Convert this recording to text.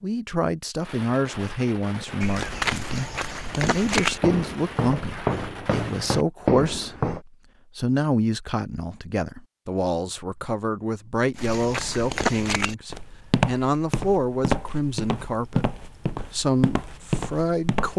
We tried stuffing ours with hay once, remarked Keegan. That made their skins look lumpy. It was so coarse, so now we use cotton altogether. The walls were covered with bright yellow silk hangings, and on the floor was a crimson carpet. Some fried